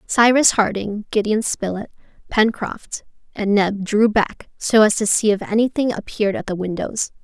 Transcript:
Cyrus Harding, Gideon Spilett, Pencroft, and Neb drew back so as to see if anything appeared at the windows.